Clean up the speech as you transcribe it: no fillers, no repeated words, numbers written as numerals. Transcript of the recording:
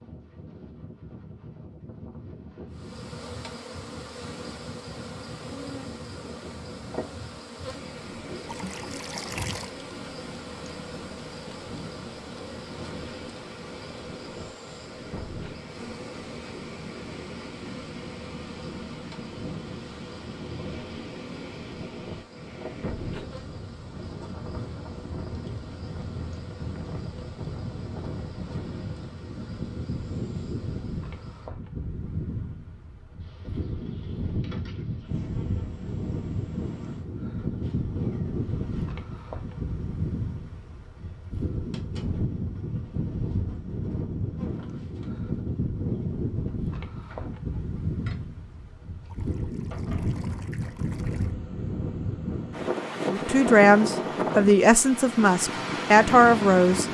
2 drams of the essence of musk, attar of rose,